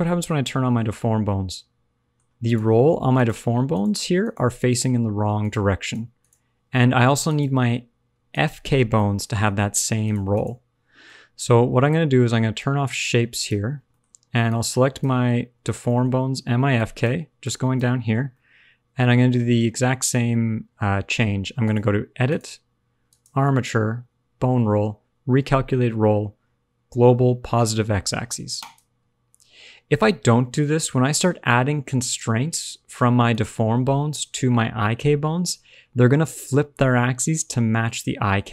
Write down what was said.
What happens when I turn on my deform bones? The roll on my deform bones here are facing in the wrong direction. And I also need my FK bones to have that same roll. So what I'm going to do is I'm going to turn off shapes here, and I'll select my deform bones and my FK, just going down here. And I'm going to do the exact same change. I'm going to go to Edit, Armature, Bone Roll, Recalculate Roll, Global Positive X-axis. If I don't do this, when I start adding constraints from my deform bones to my IK bones, they're going to flip their axes to match the IK.